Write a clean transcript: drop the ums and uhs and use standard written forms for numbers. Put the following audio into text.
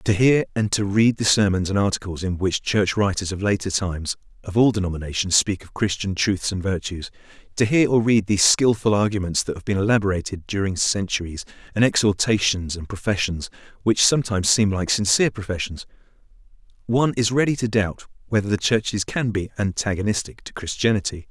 To hear and to read the sermons and articles in which church writers of later times, of all denominations, speak of Christian truths and virtues, to hear or read these skillful arguments that have been elaborated during centuries, and exhortations and professions which sometimes seem like sincere professions, one is ready to doubt whether the churches can be antagonistic to Christianity.